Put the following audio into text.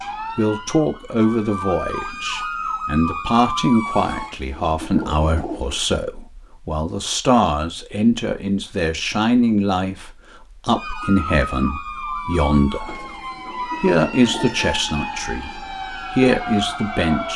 We'll talk over the voyage and the parting quietly half an hour or so, while the stars enter into their shining life up in heaven yonder. Here is the chestnut tree. Here is the bench